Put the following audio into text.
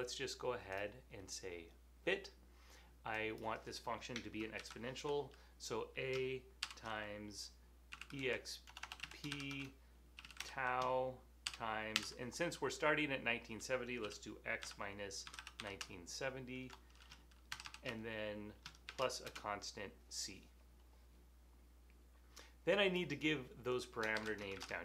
Let's just go ahead and say bit. I want this function to be an exponential, so a times exp tau times, and since we're starting at 1970, let's do x minus 1970, and then plus a constant c. Then I need to give those parameter names down